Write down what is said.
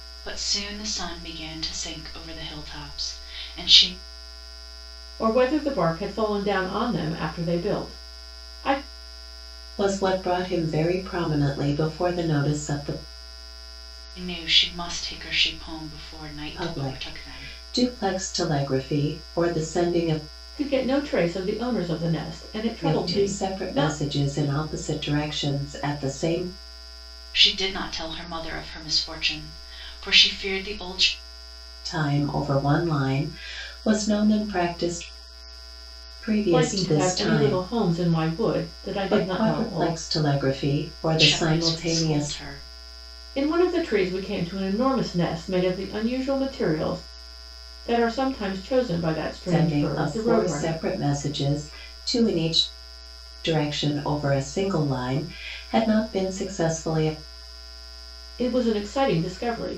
But soon the sun began to sink over the hilltops, and she... or whether the bark had fallen down on them after they built. Was what brought him very prominently before the notice of the... He knew she must take her sheep home before night overtook them. Duplex telegraphy, or the sending of... Could get no trace of the owners of the nest, and it troubled me. 2 separate messages in opposite directions at the same... She did not tell her mother of her misfortune, for she feared the old time over one line was known and practiced previous to this time. Any little homes in my wood that I did not know. Quadruplex telegraphy, or the simultaneous... In one of the trees we came to an enormous nest made of the unusual materials that are sometimes chosen by that strange bird, the roadrunner. 4 separate messages, 2 in each direction over a single line, had not been successfully... It was an exciting discovery.